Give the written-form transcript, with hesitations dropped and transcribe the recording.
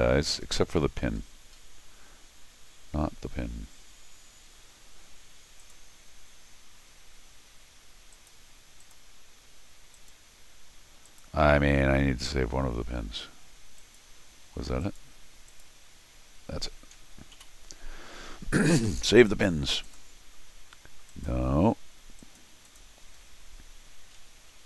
guys, except for the pin. Not the pin. I mean, I need to save one of the pins. Was that it? That's it. Save the pins. No.